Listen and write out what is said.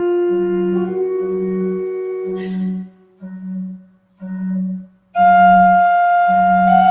(no speech)